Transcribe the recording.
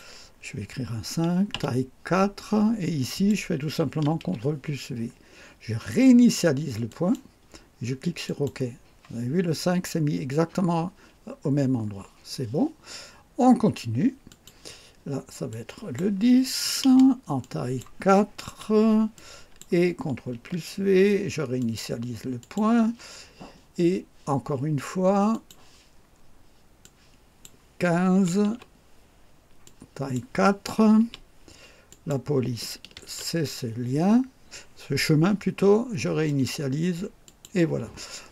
Je vais écrire un 5, taille 4, et ici je fais tout simplement CTRL plus V. Je réinitialise le point, et je clique sur OK. Vous avez vu, le 5 s'est mis exactement au même endroit. C'est bon. On continue. Là, ça va être le 10, en taille 4, et CTRL plus V, je réinitialise le point, et encore une fois, 15, taille 4, la police, c'est ce lien, ce chemin plutôt, je réinitialise, et voilà.